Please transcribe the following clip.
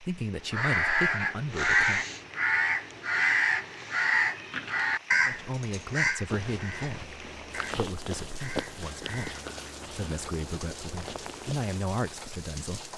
thinking that she might have hidden under the car. Catch only a glance of her hidden form, but was disappointed once more, said Miss Greaves regretfully. And I am no artist, Mr. Denzel.